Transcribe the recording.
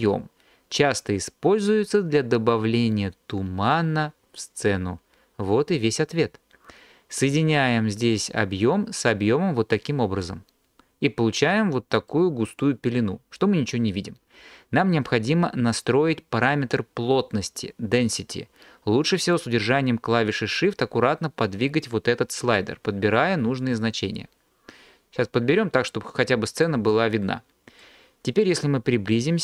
прием часто используется для добавления тумана в сцену. Вот и весь ответ. Соединяем здесь объем с объемом вот таким образом. И получаем вот такую густую пелену, что мы ничего не видим. Нам необходимо настроить параметр плотности, density. Лучше всего с удержанием клавиши Shift аккуратно подвигать вот этот слайдер, подбирая нужные значения. Сейчас подберем так, чтобы хотя бы сцена была видна. Теперь, если мы приблизимся,